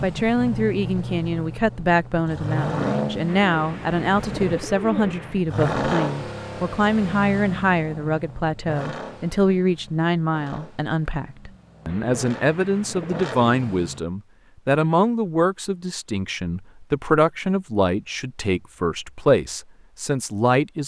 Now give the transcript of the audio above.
By trailing through Egan Canyon, we cut the backbone of the mountain range, and now, at an altitude of several hundred feet above the plain, we're climbing higher and higher the rugged plateau until we reach 9 Mile and Unpacked. And as an evidence of the divine wisdom, that among the works of distinction, the production of light should take first place, since light is